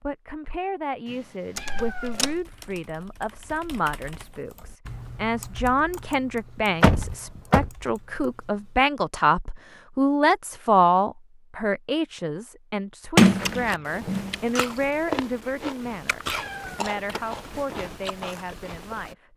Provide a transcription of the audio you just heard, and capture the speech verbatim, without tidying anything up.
But compare that usage with the rude freedom of some modern spooks, as John Kendrick Banks, spectral kook of Bangletop, who lets fall her H's and twists grammar in a rare and diverting manner, no matter how sportive they may have been in life.